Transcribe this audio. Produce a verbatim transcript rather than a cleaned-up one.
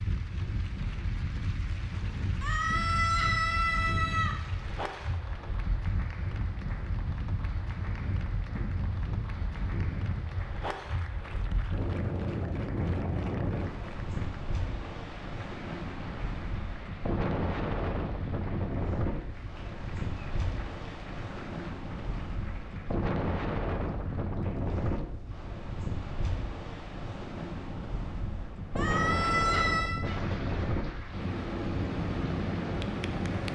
(no speech)